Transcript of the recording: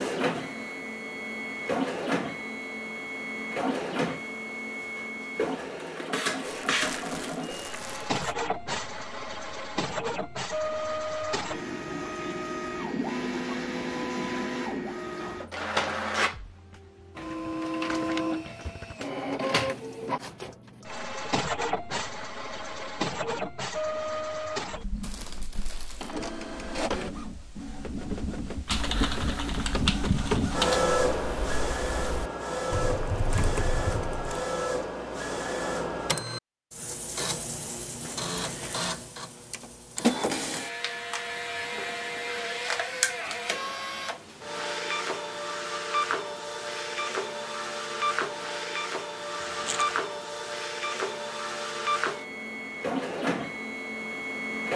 (no speech)